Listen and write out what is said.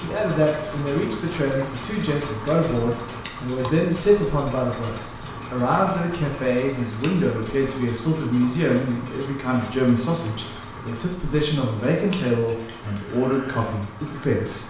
It added that when they reached the train, the two gentlemen got aboard and were then set upon by the boys. Arrived at a cafe whose window appeared to be a sort of museum with every kind of German sausage, they took possession of a vacant table and ordered coffee. His defense.